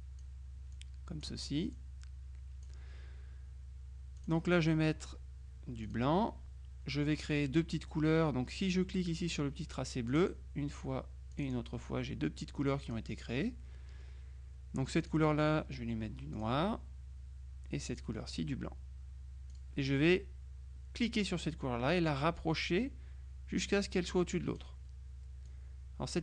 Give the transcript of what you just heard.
comme ceci. Donc là, je vais mettre du blanc. Je vais créer deux petites couleurs. Donc si je clique ici sur le petit tracé bleu, une fois et une autre fois, j'ai deux petites couleurs qui ont été créées. Donc cette couleur-là, je vais lui mettre du noir. Et cette couleur-ci, du blanc. Et je vais cliquer sur cette couleur-là et la rapprocher jusqu'à ce qu'elle soit au-dessus de l'autre. Alors